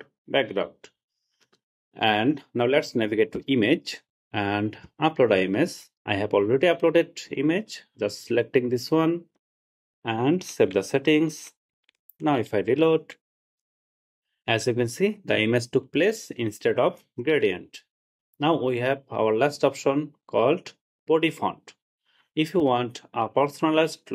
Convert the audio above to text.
background. And now let's navigate to image and upload an image. I have already uploaded image, just selecting this one and save the settings. Now if I reload, as you can see, the image took place instead of gradient. Now we have our last option called body font. If you want a personalized